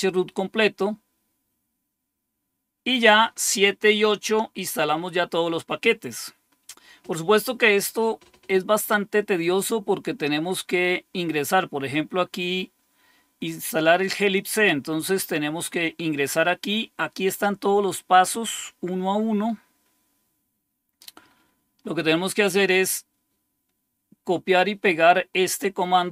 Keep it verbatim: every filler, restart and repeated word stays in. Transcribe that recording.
root completo. Y ya siete y ocho instalamos ya todos los paquetes. Por supuesto que esto es bastante tedioso porque tenemos que ingresar, por ejemplo aquí, instalar el glibc. Entonces tenemos que ingresar aquí. Aquí están todos los pasos uno a uno. Lo que tenemos que hacer es copiar y pegar este comando